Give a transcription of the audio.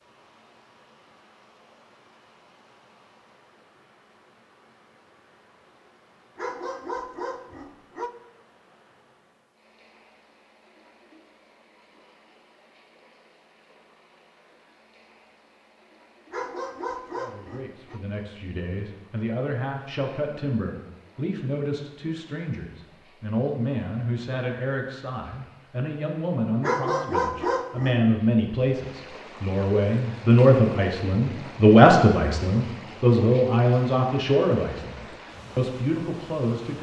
Grapes for the next few days, and the other half shall cut timber. Leif noticed 2 strangers, an old man who sat at Eric's side, and a young woman on the crossbench, a man of many places. Norway, the north of Iceland, the west of Iceland, those little islands off the shore of Iceland. Those beautiful clothes to